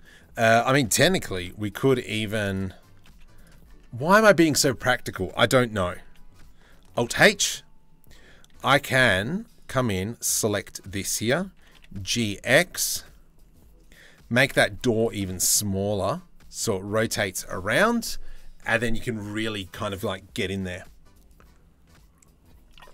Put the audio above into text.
I mean, technically, we could even... Why am I being so practical? I don't know. Alt-H. I can come in, select this here. GX. Make that door even smaller so it rotates around. And then you can really kind of like get in there.